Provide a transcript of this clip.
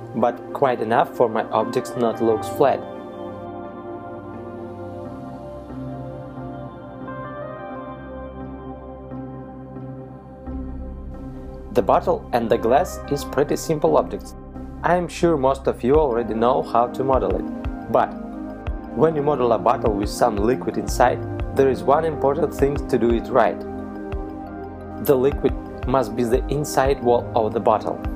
but quite enough for my objects not to look flat. The bottle and the glass is pretty simple objects. I am sure most of you already know how to model it, but when you model a bottle with some liquid inside, there is one important thing to do it right. The liquid must be the inside wall of the bottle.